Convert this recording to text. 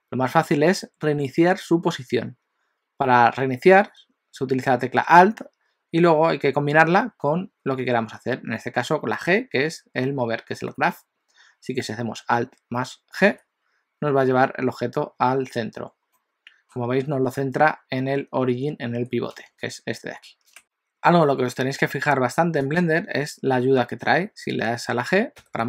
lo más fácil es reiniciar su posición. Para reiniciar se utiliza la tecla Alt y luego hay que combinarla con lo que queramos hacer. En este caso con la G, que es el mover, que es el graph. Así que si hacemos Alt más G, nos va a llevar el objeto al centro. Como veis, nos lo centra en el origin, en el pivote, que es este de aquí. Algo en lo que os tenéis que fijar bastante en Blender es la ayuda que trae. Si le das a la G para